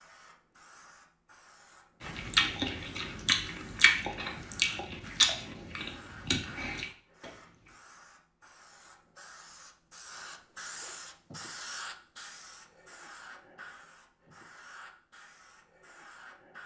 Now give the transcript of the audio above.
(no speech)